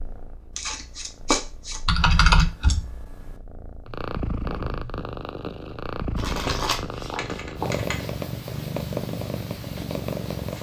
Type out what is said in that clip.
(no speech)